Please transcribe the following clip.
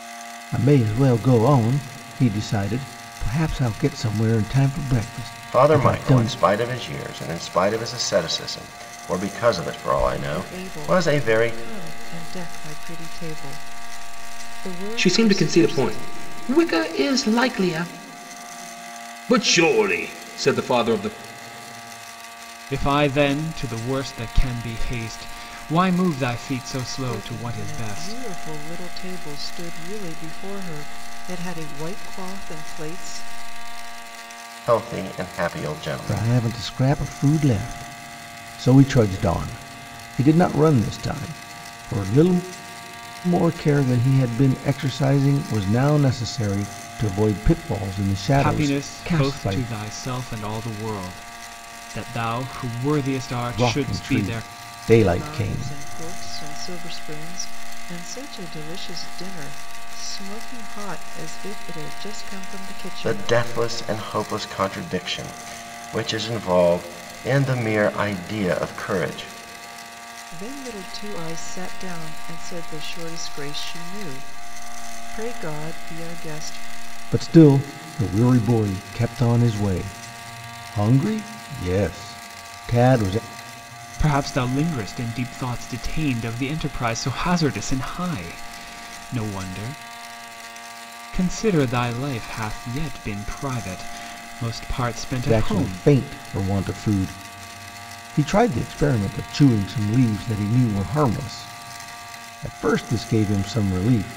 I may as well go on, he decided. Perhaps I'll get somewhere in time for breakfast. Father Michael, in spite of his years and in spite of his asceticism, or because of it for all I know, was a very... She seemed to concede a point. Wicca is likelier. But surely, said the father of the... If I then, to the worst that can be haste, why move thy feet so slow to what is best? A beautiful little table stood really before her. It had a white cloth and plates. Healthy and happy old gentleman. I haven't a scrap of food left. So he trudged on. He did not run this time, for a little more care than he had been exercising was now necessary to avoid pitfalls in the shadows. Happiness both to thyself and all the world, that thou, who worthiest art, shouldst be there. Daylight came. And forks and silver spoons, and such a delicious dinner, smoking hot as if it had just come from the kitchen. The deathless and hopeless contradiction which is involved in the mere idea of courage. Then little Two Eyes sat down and said the shortest grace she knew. Pray God be our guest. But still, the weary boy kept on his way. Hungry? Yes. Tad was... Perhaps thou lingerest in deep thoughts detained of the enterprise so hazardous and high. No wonder. Consider thy life hath yet been private, most part spent at home. Faint for want of food. He tried the experiment of chewing some leaves that he knew were harmless. At first this gave him some relief,